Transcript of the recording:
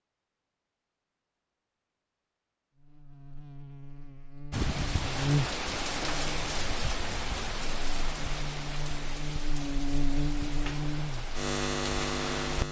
(no speech)